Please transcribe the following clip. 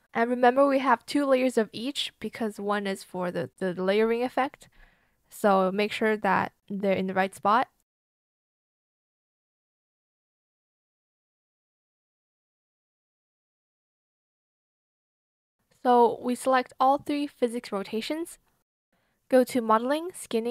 And remember, we have 2 layers of each because one is for the layering effect. So make sure that they're in the right spot. So we select all 3 physics rotations. Go to Modeling, Skinning,